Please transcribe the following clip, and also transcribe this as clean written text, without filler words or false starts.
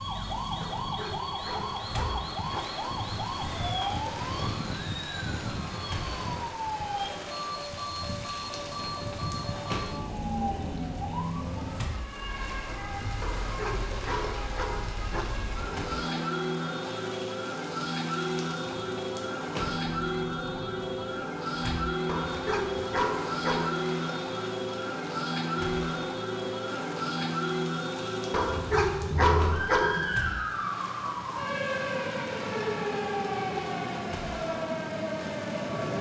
(no speech)